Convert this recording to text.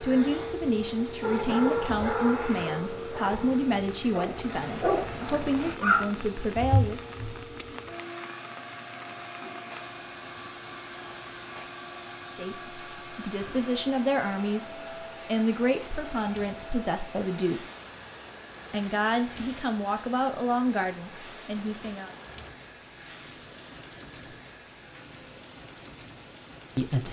To induce the Venetians to retain the count in the command, Cosmo de' Medici went to Venice, hoping his influence would prevail with the disposition of their armies, and the great preponderance possessed by the duke. And God, he come walk about along garden, and he sing out